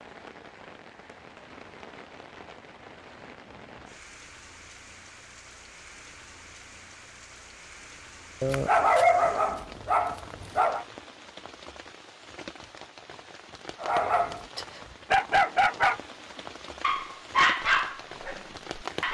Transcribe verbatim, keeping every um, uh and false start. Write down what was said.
(no speech)